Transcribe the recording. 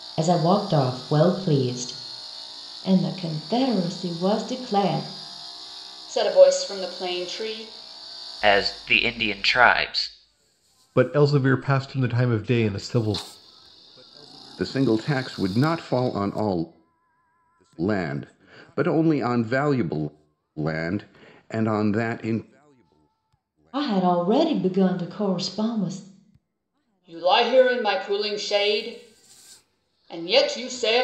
as I walked off well pleased. "And the Confederacy was declared," said a voice from the plane tree, "as the Indian tribes." But Elzevir passed from the time of day in a civil. The single tax would not fall on all land, but only on valuable land, and on that in... I had already begun to correspond with... You lie here in my cooling shade, and yet you say